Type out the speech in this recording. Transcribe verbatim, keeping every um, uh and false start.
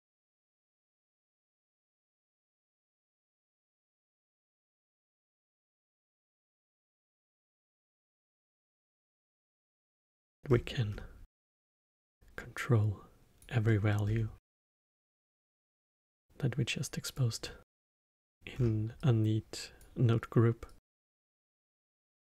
We can control every value that we just exposed in a neat node group.